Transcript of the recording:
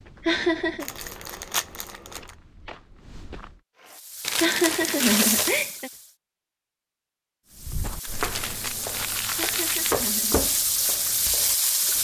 (no speech)